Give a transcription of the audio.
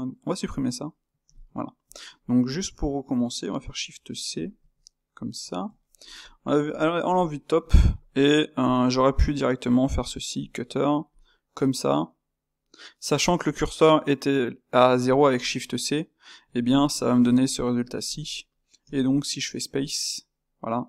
On va supprimer ça. Voilà. Donc juste pour recommencer, on va faire Shift-C, comme ça. On en vue top, et j'aurais pu directement faire ceci, cutter, comme ça. Sachant que le curseur était à 0 avec Shift-C, eh bien ça va me donner ce résultat-ci. Et donc si je fais space, voilà,